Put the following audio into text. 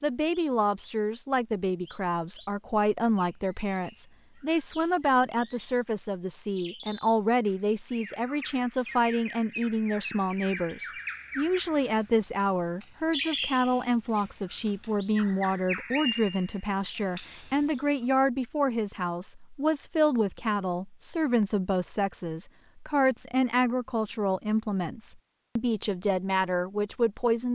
The baby lobsters, like the baby crabs, are quite unlike their parents. They swim about at the surface of the sea, and already they seize every chance of fighting and eating their small neighbors. Usually at this hour, herds of cattle and flocks of sheep were being watered or driven to pasture, and the great yard before his house was filled with cattle, servants of both sexes, carts, and agricultural implements. A beach of dead matter which would poison